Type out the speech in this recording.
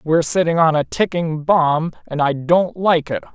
We're sitting on a ticking bomb, and I don't like it.